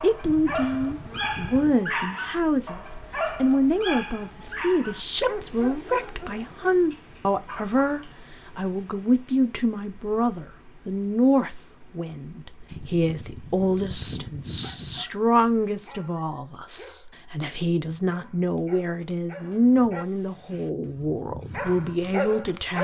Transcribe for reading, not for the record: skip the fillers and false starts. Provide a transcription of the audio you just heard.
It blew down woods and houses, and when they were above the sea the ships were wrecked by hundreds. However, I will go with you to my brother, the North Wind. He is the oldest and strongest of all of us, and if he does not know where it is, no one in the whole world will be able to tell